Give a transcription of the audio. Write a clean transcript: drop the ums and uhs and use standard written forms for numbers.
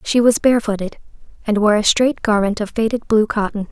She was barefooted, and wore a straight garment of faded blue cotton.